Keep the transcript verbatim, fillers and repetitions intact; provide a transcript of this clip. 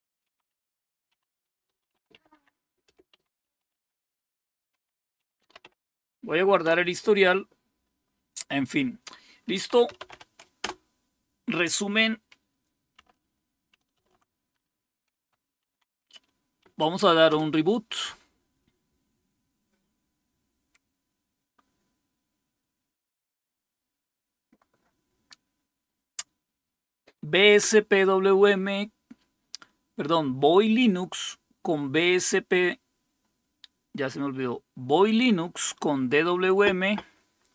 Voy a guardar el historial. En fin. Listo. Resumen. Vamos a dar un reboot. B S P W M, perdón, voy Linux con B S P, ya se me olvidó, voy Linux con D W M